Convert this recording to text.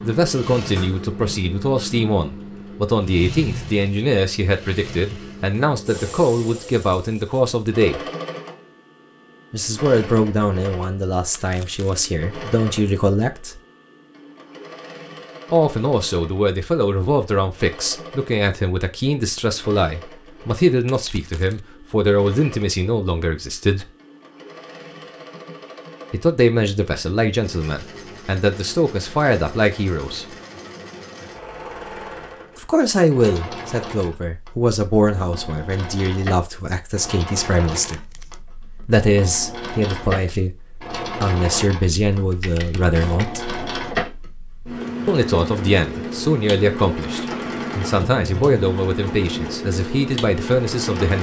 The vessel continued to proceed with all steam on, but on the 18th the engineers he had predicted announced that the coal would give out in the course of the day. Mrs. Worrell broke down in one the last time she was here, don't you recollect? Often also the worthy fellow revolved around Fix, looking at him with a keen, distressful eye, but he did not speak to him, for their old intimacy no longer existed. He thought they managed the vessel like gentlemen, and that the stokers fired up like heroes. "Of course I will," said Clover, who was a born housewife and dearly loved to act as Katie's Prime Minister. "That is," he added politely, "unless you're busy and would rather not." Only thought of the end, so nearly accomplished, and sometimes he boiled over with impatience, as if heated by the furnaces of the